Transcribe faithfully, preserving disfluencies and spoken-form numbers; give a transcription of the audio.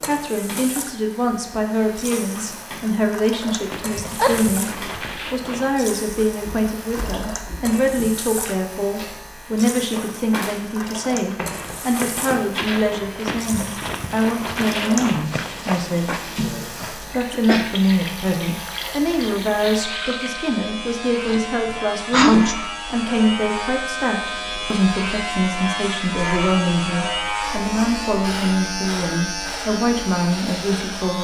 Catherine, interested at once by her appearance and her relationship to Mister Toomey, was desirous of being acquainted with her, and readily talked therefore, whenever she could think of anything to say, and had courage and leisure for saying. "I want to know more," I said. "That's enough for me at present." A neighbour of ours, Doctor Skinner, was here for his health last winter, and came a day quite stout. Causing perplexing sensations overwhelming her, and the man followed him into the room, a white man, as Lucy called